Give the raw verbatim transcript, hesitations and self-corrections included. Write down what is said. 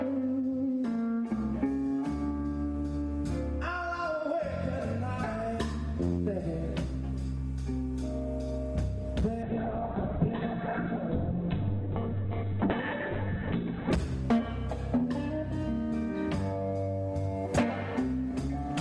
(no speech)